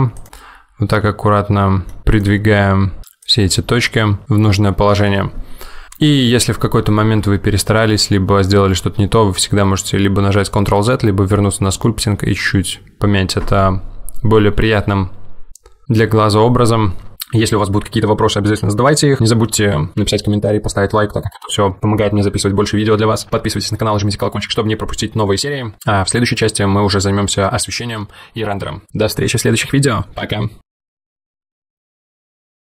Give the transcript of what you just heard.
Вот так аккуратно придвигаем все эти точки в нужное положение. И если в какой-то момент вы перестарались, либо сделали что-то не то, вы всегда можете либо нажать Ctrl-Z, либо вернуться на скульптинг и чуть-чуть поменять это более приятным для глаза образом. Если у вас будут какие-то вопросы, обязательно задавайте их. Не забудьте написать комментарий, поставить лайк, так как это все помогает мне записывать больше видео для вас. Подписывайтесь на канал, жмите колокольчик, чтобы не пропустить новые серии. А в следующей части мы уже займемся освещением и рендером. До встречи в следующих видео. Пока!